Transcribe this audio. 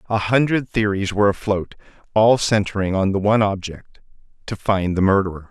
100 theories were afloat, all centering on the one object: to find the murderer.